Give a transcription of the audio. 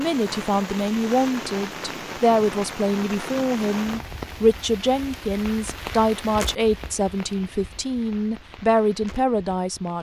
The minute he found the name he wanted, there it was plainly before him. Richard Jenkins, died March 8, 1715, buried in Paradise March